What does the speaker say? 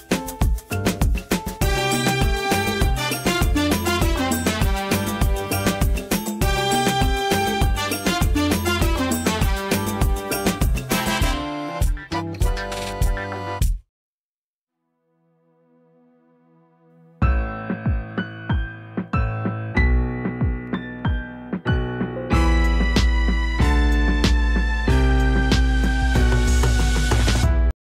(no speech)